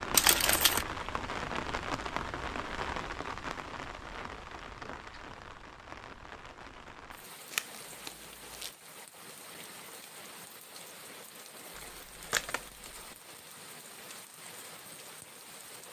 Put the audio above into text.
(no speech)